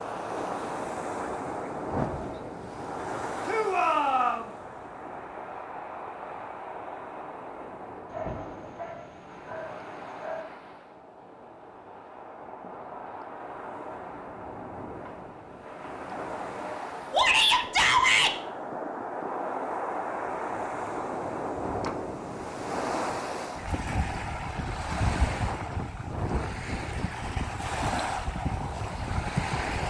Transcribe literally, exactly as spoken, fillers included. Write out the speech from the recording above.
(no speech)